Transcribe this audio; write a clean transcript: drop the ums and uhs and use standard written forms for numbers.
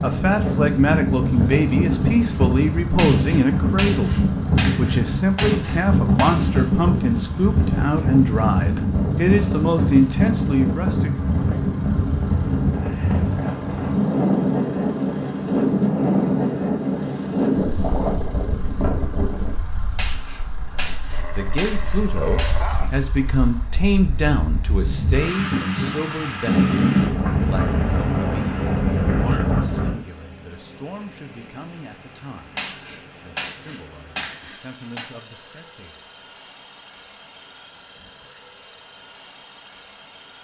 A fat, phlegmatic-looking baby is peacefully reposing in a cradle, which is simply half a monster pumpkin scooped out and dried. It is the most intensely rustic. The gay Pluto has become tamed down to a staid and sober Benedict, like Bumblebee. One singular that a storm should be coming at the time, since it symbolizes the sentiments of the spectator.